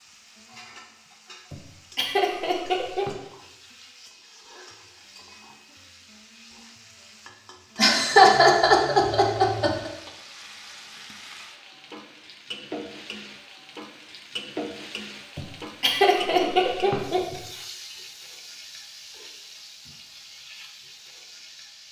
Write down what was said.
(no speech)